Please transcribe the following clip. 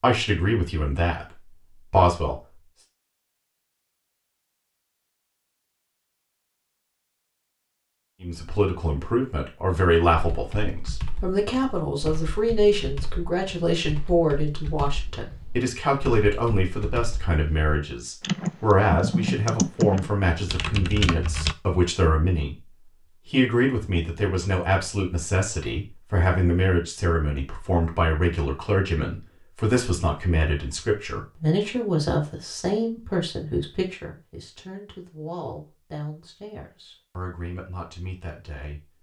I should agree with you in that. Boswell. Of political improvement are very laughable things. From the capitals of the free nations, congratulation poured into Washington. It is calculated only for the best kind of marriages, whereas we should have a form for matches of convenience, of which there are many. He agreed with me that there was no absolute necessity for having the marriage ceremony performed by a regular clergyman, for this was not commanded in Scripture. The miniature was of the same person whose picture is turned to the wall downstairs. Our agreement not to meet that day